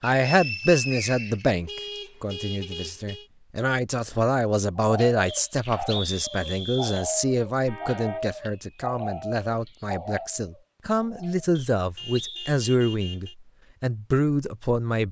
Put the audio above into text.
I had business at the bank, continued the visitor, and I thought while I was about it I'd step up to Mrs. Pettingill's and see if I couldn't get her to come and let out my black silk. Come, little dove with azure wing, and brood upon my